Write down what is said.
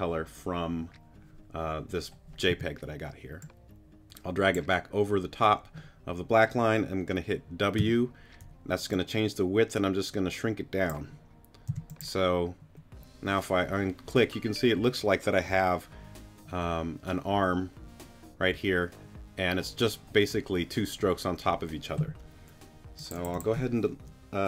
color from this JPEG that I got here. I'll drag it back over the top of the black line. I'm going to hit W. That's going to change the width, and I'm just going to shrink it down. So now if I unclick, you can see it looks like that I have an arm right here, and it's just basically two strokes on top of each other. So I'll go ahead and